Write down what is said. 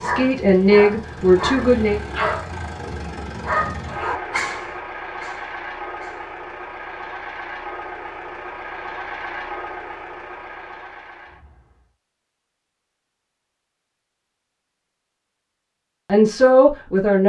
Skeet and Nig were two good names. And so, with our